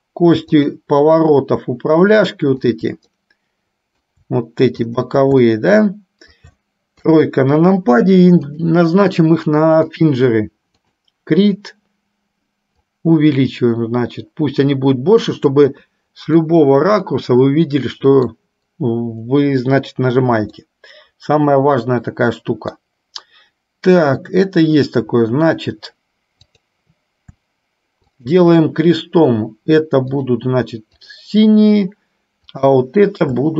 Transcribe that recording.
кости поворотов управляшки, вот эти боковые, да, тройка на нампаде, и назначим их на финджеры. Крит увеличиваем, значит, пусть они будут больше, чтобы с любого ракурса вы видели, что вы, значит, нажимаете. Самая важная такая штука. Так, это есть такое, значит, делаем крестом. Это будут, значит, синие, а вот это будут